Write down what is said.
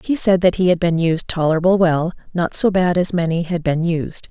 He said that he had been used tolerable well, not so bad as many had been used.